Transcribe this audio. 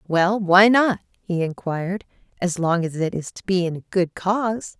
"Well, why not?" he inquired, "as long as it is to be in a good cause."